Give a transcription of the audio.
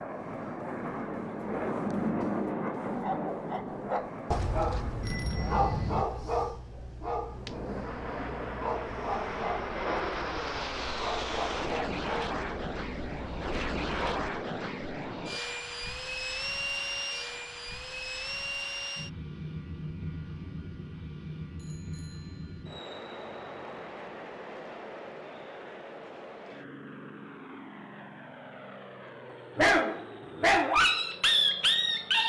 (no speech)